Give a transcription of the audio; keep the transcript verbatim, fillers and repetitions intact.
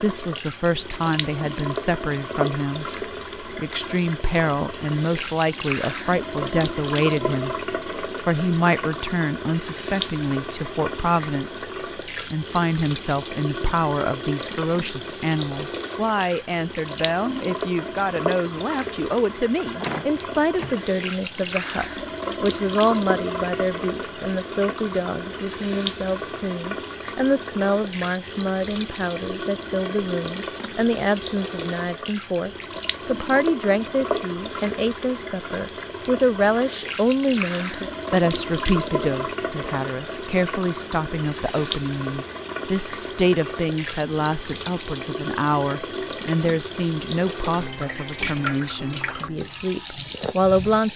This was the first time they had been separated from him. Extreme peril, and most likely a frightful death, awaited him, for he might return unsuspectingly to Fort Providence, and find himself in the power of these ferocious animals. "Why," answered Belle, "if you've got a nose left, you owe it to me." In spite of the dirtiness of the hut, which was all muddied by their boots and the filthy dogs licking themselves clean, and the smell of marsh mud and powder that filled the room, and the absence of knives and forks, the party drank their tea and ate their supper with a relish only known to "Let us repeat the dose," said Hatteras, carefully stopping up the opening. This state of things had lasted upwards of an hour, and there seemed no prospect of a termination. To be asleep, while Oblonsky